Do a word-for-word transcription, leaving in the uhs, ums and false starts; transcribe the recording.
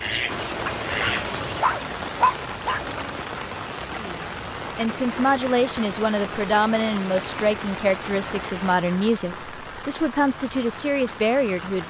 And since modulation is one of the predominant and most striking characteristics of modern music, this would constitute a serious barrier to